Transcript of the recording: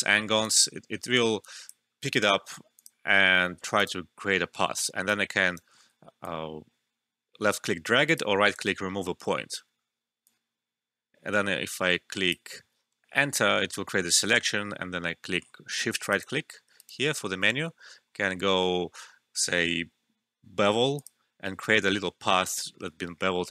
angles, it will pick it up and try to create a path. And then I can left click drag it or right click remove a point. And then if I click enter, it will create a selection, and then I click shift right click here for the menu, can go say bevel and create a little path that's been beveled